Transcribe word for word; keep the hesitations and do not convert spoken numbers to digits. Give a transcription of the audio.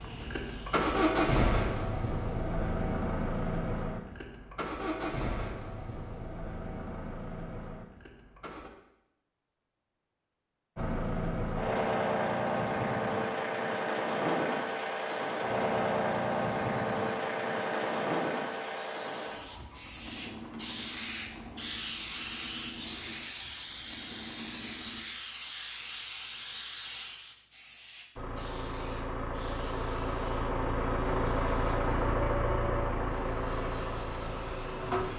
(no speech)